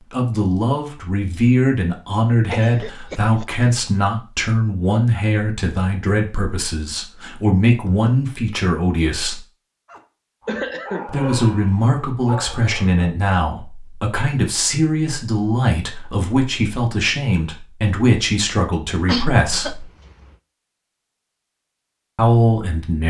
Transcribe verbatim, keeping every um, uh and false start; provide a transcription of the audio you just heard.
of the loved, revered, and honored head, thou canst not turn one hair to thy dread purposes, or make one feature odious. There was a remarkable expression in it now, a kind of serious delight of which he felt ashamed, and which he struggled to repress. Howell and